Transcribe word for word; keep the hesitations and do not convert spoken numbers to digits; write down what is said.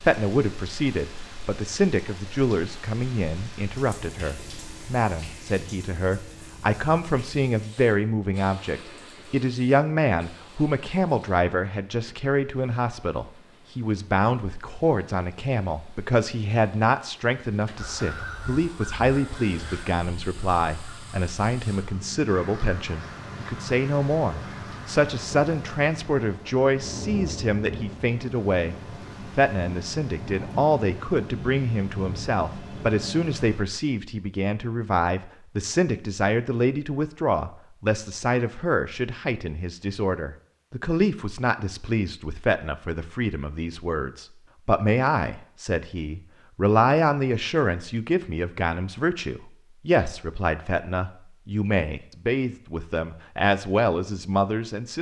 Fetnah would have proceeded, but the syndic of the jewelers coming in interrupted her. "Madam," said he to her, "I come from seeing a very moving object. It is a young man whom a camel driver had just carried to an hospital. He was bound with cords on a camel, because he had not strength enough to sit." Caliph was highly pleased with Ghanem's reply, and assigned him a considerable pension. He could say no more. Such a sudden transport of joy seized him that he fainted away. Fetnah and the syndic did all they could to bring him to himself, but as soon as they perceived he began to revive, the syndic desired the lady to withdraw, lest the sight of her should heighten his disorder. The Caliph was not displeased with Fetnah for the freedom of these words. "But may I," said he, "rely on the assurance you give me of Ghanem's virtue?" "Yes," replied Fetnah, "you may, bathed with them, as well as his mother's and sisters."